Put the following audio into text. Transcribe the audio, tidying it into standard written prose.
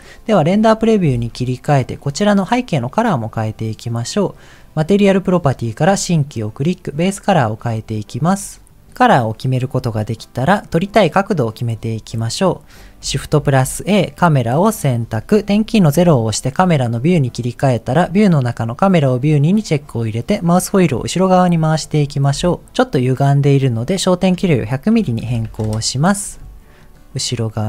ではレンダープレビューに切り替えて、こちらの背景のカラーも変えていきましょう。マテリアルプロパティから新規をクリック、ベースカラーを変えていきます。カラーを決めることができたら、撮りたい角度を決めていきましょう。シフトプラス A、カメラを選択、点キーの0を押してカメラのビューに切り替えたら、ビューの中のカメラをビュー2にチェックを入れて、マウスホイールを後ろ側に回していきましょう。ちょっと歪んでいるので、焦点距離を 100mm に変更をします。後ろ側